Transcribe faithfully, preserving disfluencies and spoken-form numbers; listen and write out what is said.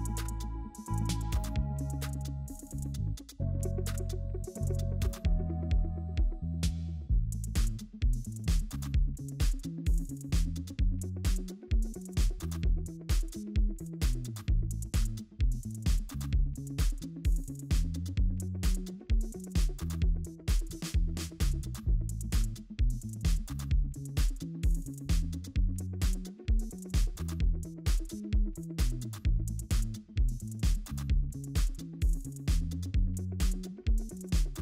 (no speech)